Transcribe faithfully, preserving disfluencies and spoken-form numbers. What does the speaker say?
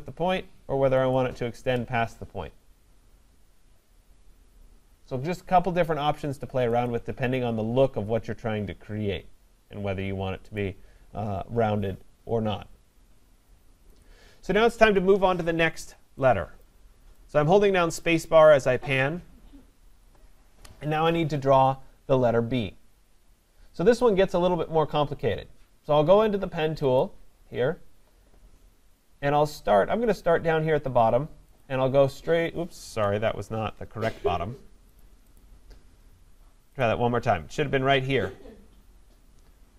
the point or whether I want it to extend past the point. So just a couple different options to play around with depending on the look of what you're trying to create and whether you want it to be uh, rounded or not. So now it's time to move on to the next letter. So I'm holding down spacebar as I pan, and now I need to draw the letter B. So this one gets a little bit more complicated. So I'll go into the pen tool here, and I'll start, I'm going to start down here at the bottom, and I'll go straight, oops, sorry, that was not the correct bottom. Try that one more time. It should have been right here.